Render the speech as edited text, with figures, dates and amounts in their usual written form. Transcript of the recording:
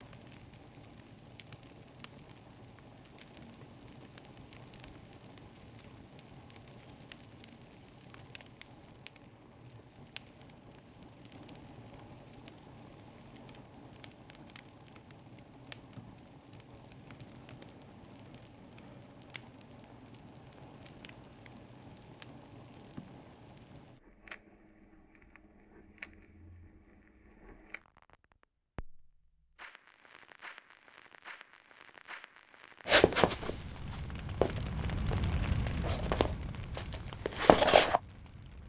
(no speech)